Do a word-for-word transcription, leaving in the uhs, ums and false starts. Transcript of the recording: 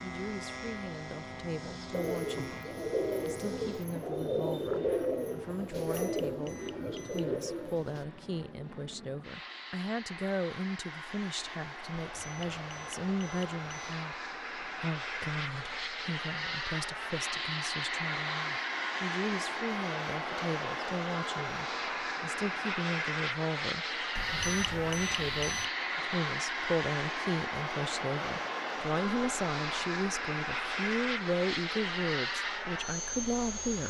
He drew his free hand off the table, still watching me, and still keeping up the revolver, and from a drawer in the table between us, pulled out a key and pushed it over. I had to go into the finished half to make some measurements, and in the bedroom I found... Oh, God, he cried and pressed a fist against his trembling arm. He drew his free hand off the table, still watching me, and still keeping up the revolver, and from a drawer in the table between us, pulled out a key and pushed it over. Drawing him aside, she whispered a few low, eager words which I could not hear.